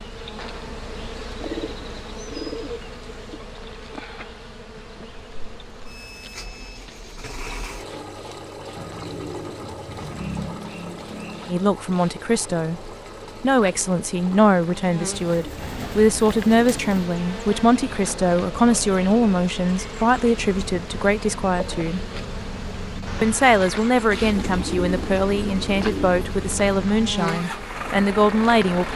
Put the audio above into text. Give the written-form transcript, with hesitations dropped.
He looked from Monte Cristo. "No, Excellency, no," returned the steward, with a sort of nervous trembling, which Monte Cristo, a connoisseur in all emotions, rightly attributed to great disquietude. "When sailors will never again come to you in the pearly, enchanted boat with the sail of moonshine, and the golden lady will